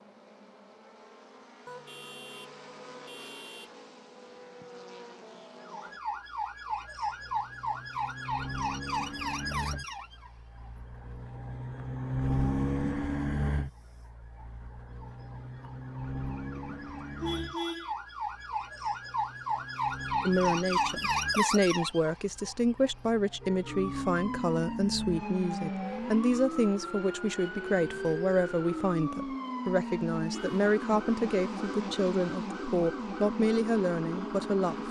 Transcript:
In Mirror Nature, Miss Naden's work is distinguished by rich imagery, fine colour and sweet music, and these are things for which we should be grateful wherever we find them. To recognise that Mary Carpenter gave to the children of the poor not merely her learning, but her love